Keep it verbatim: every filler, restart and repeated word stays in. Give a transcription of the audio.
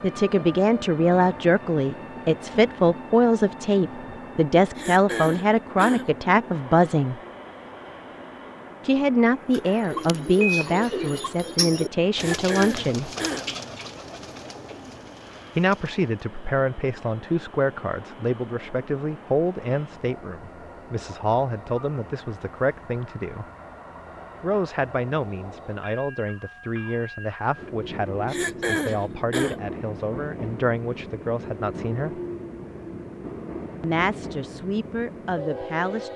The ticker began to reel out jerkily, its fitful coils of tape. The desk telephone had a chronic attack of buzzing. She had not the air of being about to accept an invitation to luncheon. He now proceeded to prepare and paste on two square cards, labeled respectively Hold and Stateroom. Missus Hall had told him that this was the correct thing to do. Rose had by no means been idle during the three years and a half which had elapsed since they all partied at Hillsover, and during which the girls had not seen her. Master Sweeper of the Palace